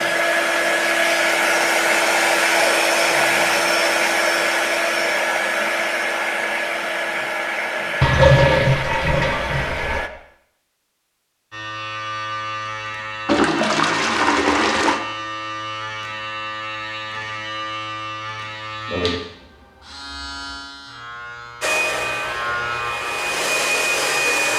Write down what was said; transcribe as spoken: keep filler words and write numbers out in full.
(no speech)